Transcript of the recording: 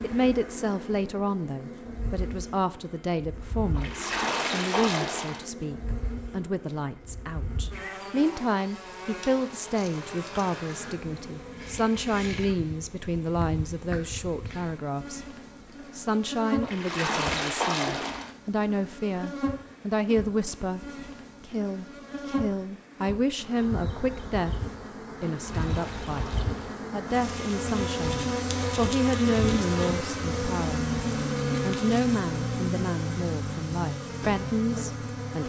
It made itself later on, though, but it was after the daily performance, in the wind, so to speak, and with the lights out. Meantime, he filled the stage with barbarous dignity. Sunshine gleams between the lines of those short paragraphs. Sunshine and the glitter of the sea. And I know fear, and I hear the whisper, kill, kill. I wish him a quick death in a stand-up fight. A death in sunshine, for he had known remorse and power, and no man can demand more from life. Friends and